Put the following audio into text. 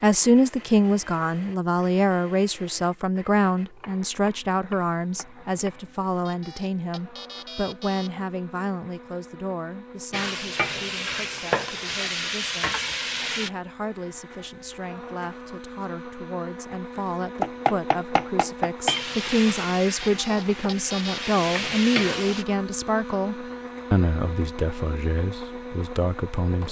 As soon as the king was gone, La Valliere raised herself from the ground, and stretched out her arms, as if to follow and detain him; but when, having violently closed the door, the sound of his retreating footsteps could be heard in the distance, she had hardly sufficient strength left to totter towards and fall at the foot of the crucifix. The king's eyes, which had become somewhat dull, immediately began to sparkle. The manner of these Defarges was dark upon him